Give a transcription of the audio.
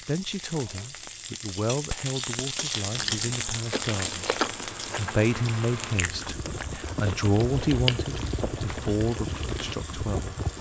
Then she told him that the well that held the Water of Life was in the palace garden, and bade him make haste and draw what he wanted before the clock struck 12.